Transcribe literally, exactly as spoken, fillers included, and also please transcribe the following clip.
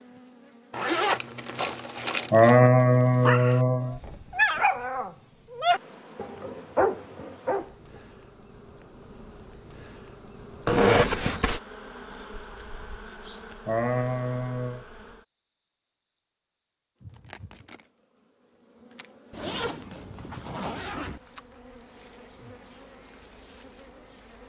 Uh, uh,